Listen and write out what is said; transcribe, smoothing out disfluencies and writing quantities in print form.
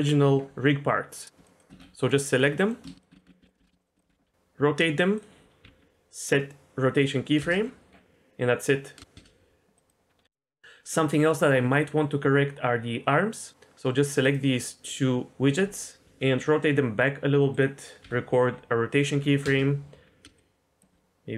original rig parts. So just select them, rotate them, set rotation keyframe, and that's it. Something else that I might want to correct are the arms. So just select these two widgets and rotate them back a little bit, record a rotation keyframe,